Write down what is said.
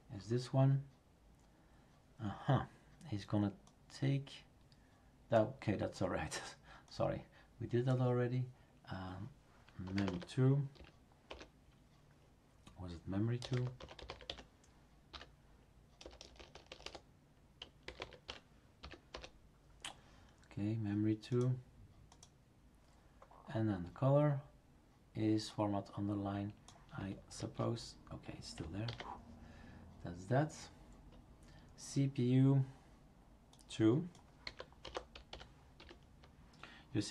is this one. He's gonna take that. Okay, that's all right. Sorry, we did that already. Mem 2. Was it memory 2? Okay, memory 2. And then the color is format underline, I suppose. Okay, it's still there. That's that. CPU 2. You